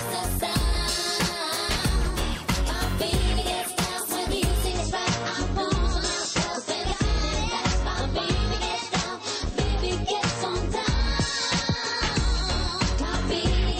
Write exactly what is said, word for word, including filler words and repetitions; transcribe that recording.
(no speech)